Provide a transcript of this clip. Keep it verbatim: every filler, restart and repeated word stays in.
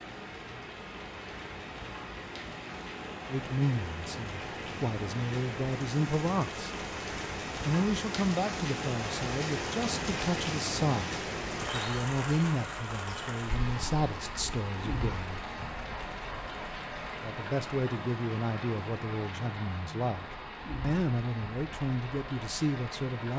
Wake Moon and say, why does no old bodies in Provence? And then we shall come back to the fireside with just a touch of a sigh, because we are not in that Provence where even the saddest stories are given. But the best way to give you an idea of what the old gentleman is like, I am at any rate trying to get you to see what sort of life